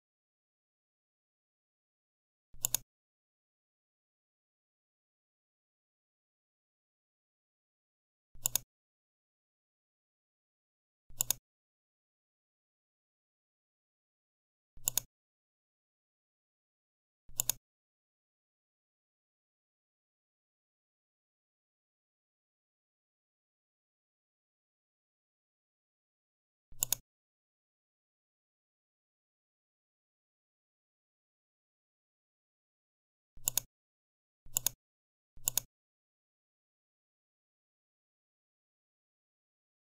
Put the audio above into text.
(no speech)